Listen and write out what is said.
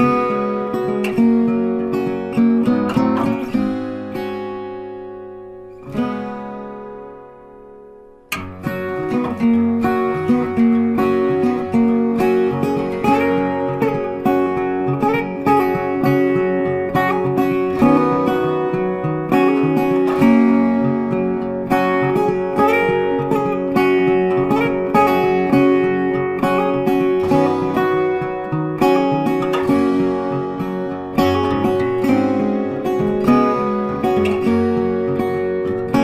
(no speech)